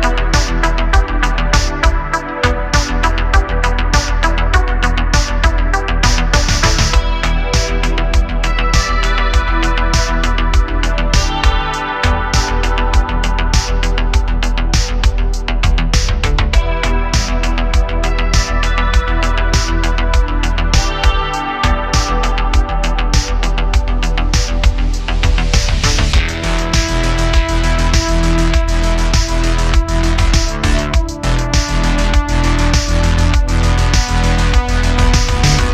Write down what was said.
(no speech)